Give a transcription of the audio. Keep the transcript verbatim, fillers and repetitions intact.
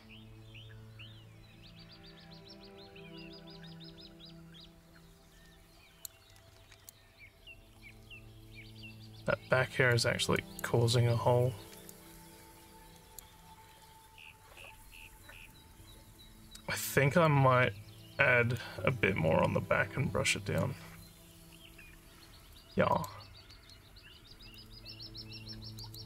That back here is actually causing a hole. I think I might add a bit more on the back and brush it down. Yeah.